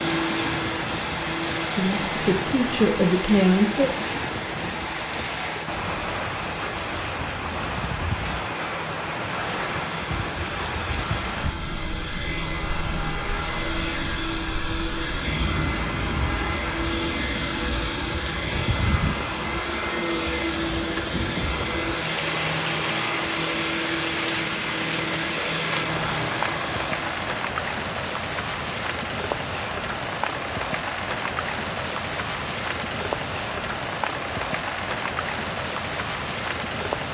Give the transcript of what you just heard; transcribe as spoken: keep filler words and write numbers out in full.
The picture of the township.